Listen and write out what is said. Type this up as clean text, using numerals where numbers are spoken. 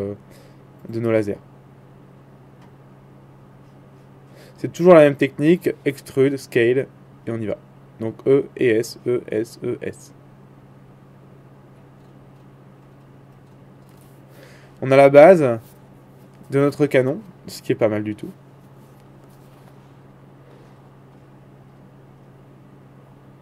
nos lasers. C'est toujours la même technique, extrude, scale, et on y va. Donc E et S, E, S, E, S. On a la base de notre canon, ce qui est pas mal du tout.